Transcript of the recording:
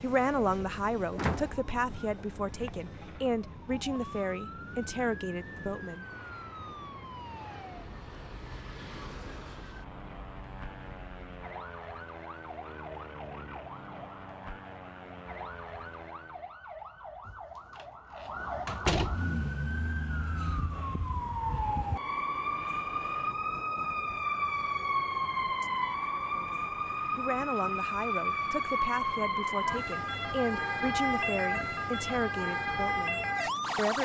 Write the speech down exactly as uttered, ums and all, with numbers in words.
He ran along the high road, took the path he had before taken, and, reaching the ferry, interrogated the boatman. He ran along the high road, took the path he had before taken, and, reaching the ferry, interrogated the boatman. Wherever